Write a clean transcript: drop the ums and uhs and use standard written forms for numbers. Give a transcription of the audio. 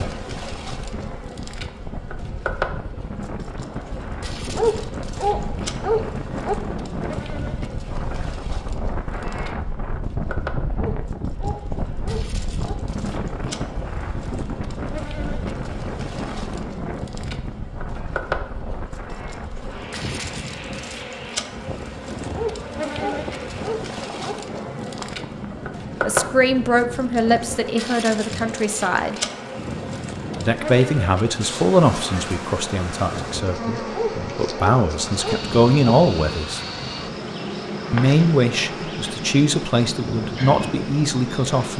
A scream broke from her lips that echoed over the countryside. The deck bathing habit has fallen off since we crossed the Antarctic Circle, but Bowers has kept going in all weathers. Her main wish was to choose a place that would not be easily cut off